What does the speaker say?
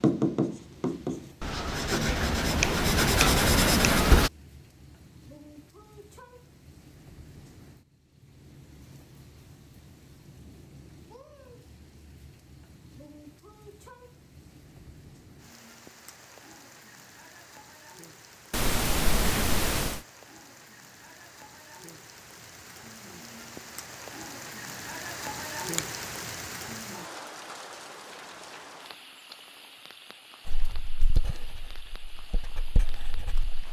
(no speech)